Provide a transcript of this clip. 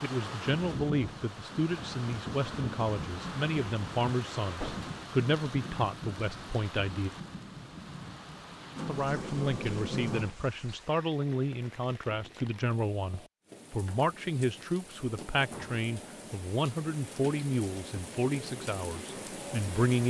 It was the general belief that the students in these Western colleges, many of them farmers' sons, could never be taught the West Point idea. Arrived from Lincoln received an impression startlingly in contrast to the general one, for marching his troops with a pack train of 140 mules in 46 hours and bringing